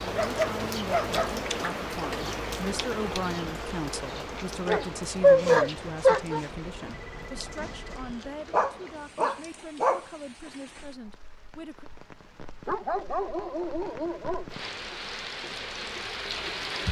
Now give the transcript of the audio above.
Mr. O'Brien of Council was directed to see the woman to ascertain their condition. Was stretched on bed, 2 doctors, matron, 4 colored prisoners present. Whitaker.